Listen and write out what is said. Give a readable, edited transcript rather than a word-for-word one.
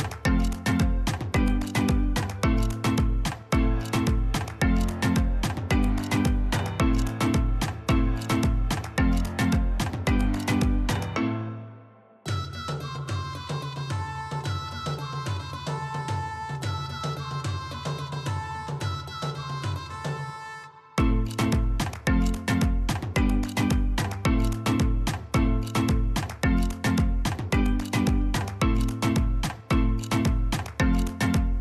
(no speech)